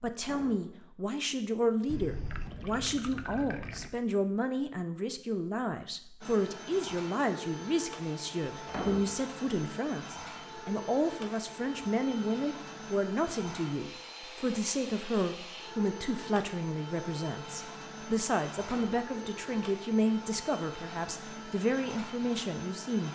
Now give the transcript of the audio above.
But tell me, why should your leader, why should you all spend your money and risk your lives? For it is your lives you risk, messieurs, when you set foot in France. And all for us French men and women who are nothing to you, for the sake of her whom it too flatteringly represents. Besides, upon the back of the trinket you may discover, perhaps, the very information you seem